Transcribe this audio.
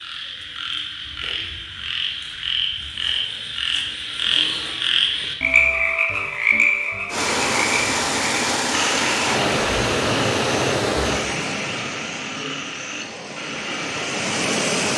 (no speech)